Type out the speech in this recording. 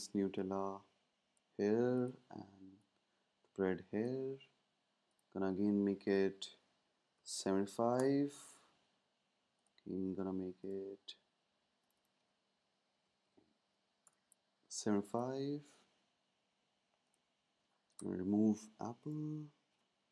Nutella here and bread here. Gonna again make it 75. I'm gonna make it 75. Remove apple.